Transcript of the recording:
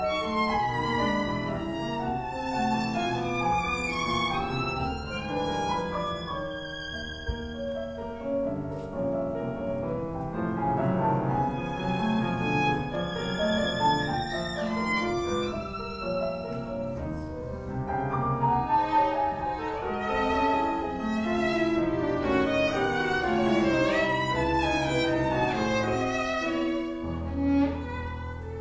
(no speech)